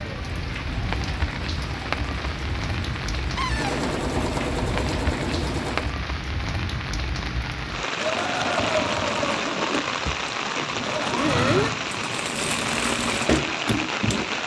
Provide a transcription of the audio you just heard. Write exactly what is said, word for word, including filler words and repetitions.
(no speech)